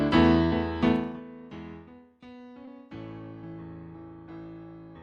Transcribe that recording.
(no speech)